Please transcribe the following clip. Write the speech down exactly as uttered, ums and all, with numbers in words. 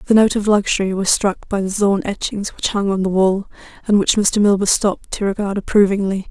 The note of luxury was struck by the Zorn etchings which hung on the wall, and which Mister Milburgh stopped to regard approvingly.